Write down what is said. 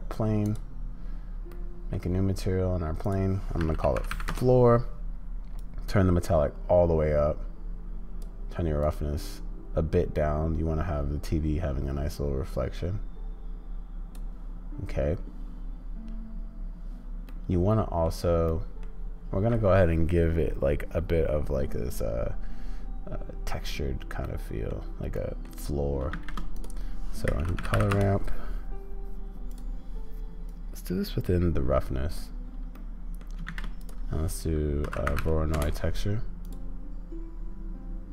plane. Make a new material on our plane. I'm gonna call it floor. Turn the metallic all the way up. Turn your roughness a bit down. You want to have the TV having a nice little reflection. Okay. You want to also, we're gonna go ahead and give it like a bit of like this textured kind of feel, like a floor. So in color ramp, let's do this within the roughness. And let's do Voronoi texture.